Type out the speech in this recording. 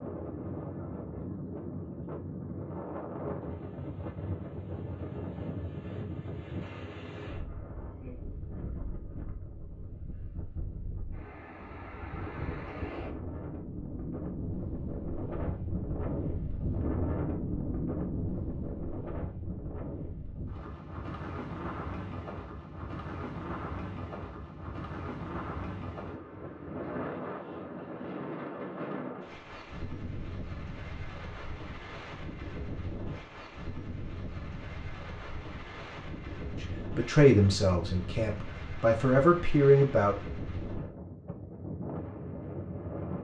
Betray themselves in camp by forever peering about